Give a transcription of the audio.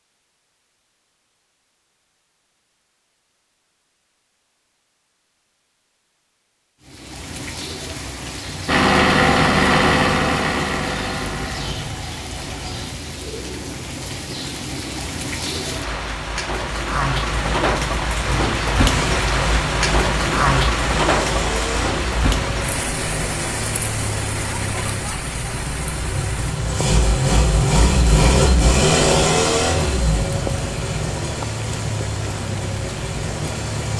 (no speech)